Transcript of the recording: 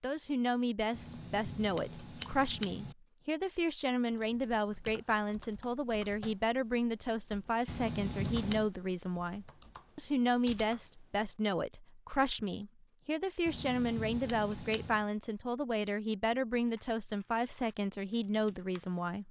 Those who know me best know it. Crush me. Here the fierce gentleman rang the bell with great violence and told the waiter he better bring the toast in 5 seconds or he'd know the reason why. Those who know me best know it. Crush me. Here the fierce gentleman rang the bell with great violence and told the waiter he better bring the toast in 5 seconds or he'd know the reason why.